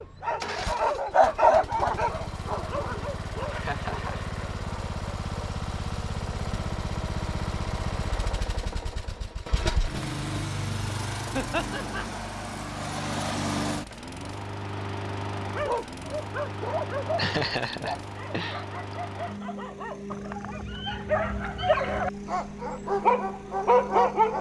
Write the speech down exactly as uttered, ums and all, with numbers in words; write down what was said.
(no speech)